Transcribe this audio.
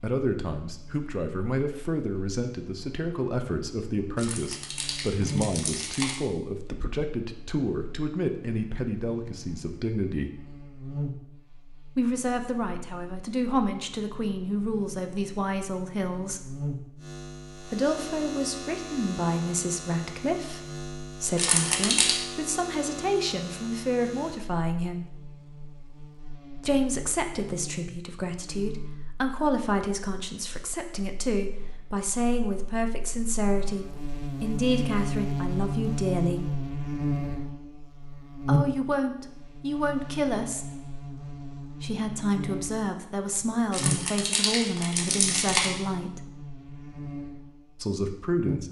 At other times, Hoopdriver might have further resented the satirical efforts of The Apprentice, but his mind was too full of the projected tour to admit any petty delicacies of dignity. We reserve the right, however, to do homage to the Queen who rules over these wise old hills. Adolfo was written by Mrs. Radcliffe, said Catherine, with some hesitation from the fear of mortifying him. James accepted this tribute of gratitude, and qualified his conscience for accepting it too, by saying with perfect sincerity, "Indeed, Catherine, I love you dearly." "Oh, you won't kill us?" She had time to observe that there were smiles on the faces of all the men within the circle of light. Of prudence